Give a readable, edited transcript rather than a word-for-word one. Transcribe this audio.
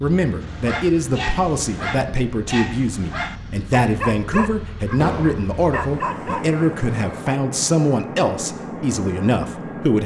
Remember that it is the policy of that paper to abuse me, and that if Vancouver had not written the article, the editor could have found someone else easily enough.